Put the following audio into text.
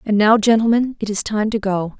And now, gentlemen, it is time to go.